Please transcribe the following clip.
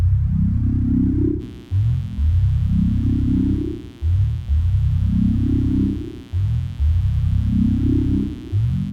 (no speech)